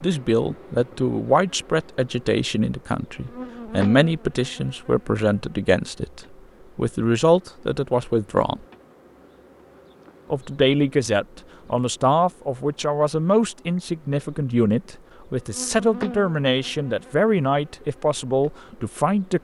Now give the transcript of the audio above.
This bill led to widespread agitation in the country, and many petitions were presented against it, with the result that it was withdrawn. Of the Daily Gazette, on the staff of which I was a most insignificant unit, with the settled determination that very night, if possible, to find the